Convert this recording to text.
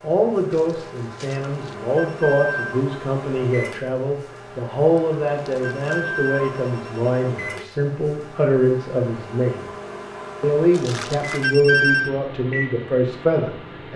All the ghosts and phantoms and old thoughts of whose company he had traveled the whole of that day vanished away from his mind with the simple utterance of his name. Really, when Captain Willoughby brought to me the first feather,